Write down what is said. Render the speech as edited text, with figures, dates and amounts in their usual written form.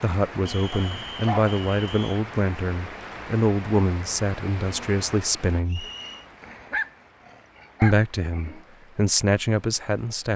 The hut was open, and by the light of an old lantern an old woman sat industriously spinning. He came back to him, and snatching up his hat and staff